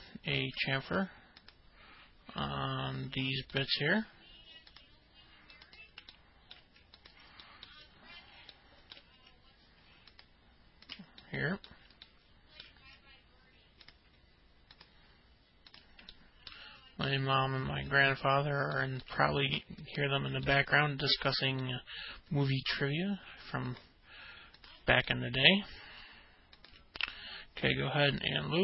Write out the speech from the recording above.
a chamfer on these bits here. My mom and my grandfather are probably hear them in the background discussing movie trivia from back in the day. Okay, go ahead and loop.